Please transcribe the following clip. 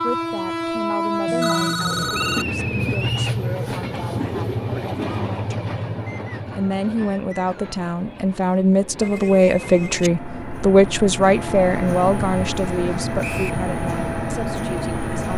With that came out another night out of the peace and village spirit on Galahad, wherever he might turn. And then he went without the town, and found in midst of the way a fig tree, the which was right fair and well garnished of leaves, but fruit had it not. Substituting